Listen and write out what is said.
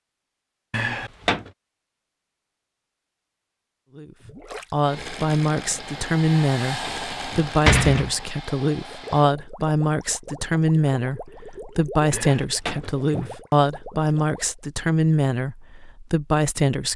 Awed by Mark's determined manner, the bystanders kept aloof. Awed by Mark's determined manner, the bystanders kept aloof. Awed by Mark's determined manner, the bystanders